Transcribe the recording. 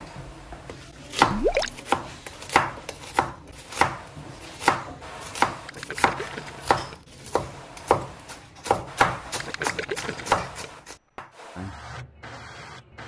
(no speech)